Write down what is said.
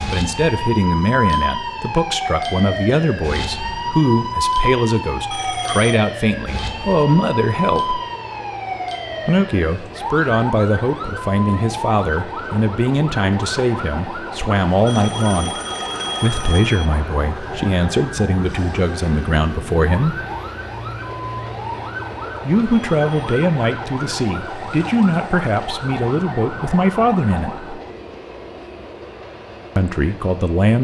But instead of hitting the marionette, the book struck one of the other boys, who, as pale as a ghost, cried out faintly, "Oh, mother, help!" Pinocchio, spurred on by the hope of finding his father and of being in time to save him, swam all night long. "With pleasure, my boy," she answered, setting the 2 jugs on the ground before him. "You who travel day and night through the sea, did you not perhaps meet a little boat with my father in it?" Country called the Land